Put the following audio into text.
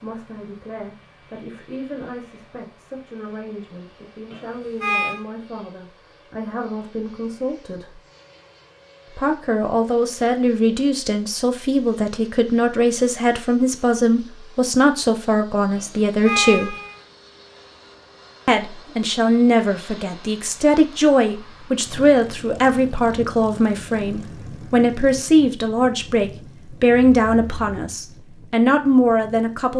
must I declare that if even I suspect such an arrangement between Chanlina and my father, I have not been consulted." Parker, although sadly reduced and so feeble that he could not raise his head from his bosom, was not so far gone as the other two. And shall never forget the ecstatic joy which thrilled through every particle of my frame, when I perceived a large brig bearing down upon us, and not more than a couple